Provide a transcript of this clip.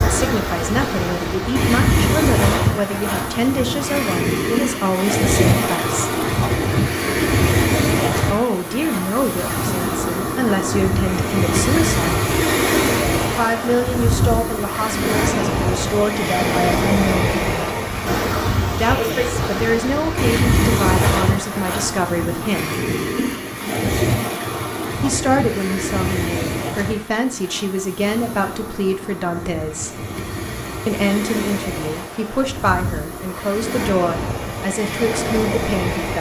It signifies nothing whether you eat much or little, whether you have 10 dishes or 1, it is always the same price. Oh, dear no, Your Excellency, unless you intend to commit suicide. The $5 million you stole from the hospitals has been restored to them by a unknown hand. Doubtless, but there is no occasion to divide the honors of my discovery with him. He started when he saw her name, for he fancied she was again about to plead for Dantes. An end to the interview, he pushed by her and closed the door as if to exclude the pain he felt.